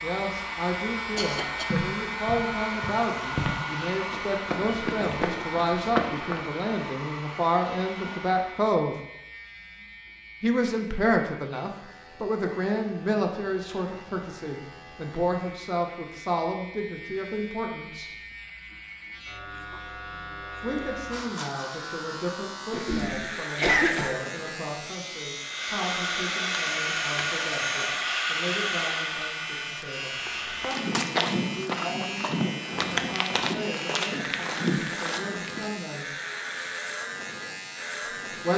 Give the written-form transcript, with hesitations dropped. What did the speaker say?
Yes, I do feel that when you call upon the bounty, you may expect most families to rise up between the landing and the far end of the back cove. He was imperative enough, but with a grand military sort of courtesy, and bore himself with solemn dignity of importance. We could see now that there were different footpaths from the main door in the cross country. Pod had taken the onion out of the basket and laid it down upon the kitchen table. Practically he could do all these things in the quiet way that most plants and woods done them.